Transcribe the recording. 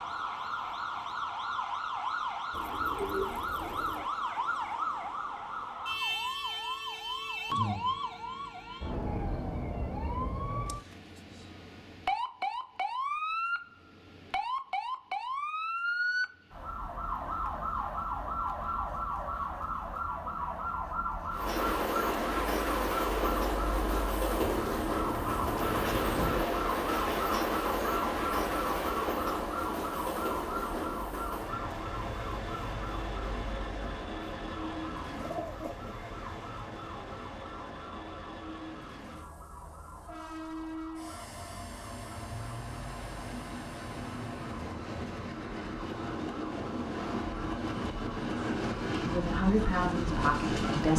With 100 pounds in his pocket and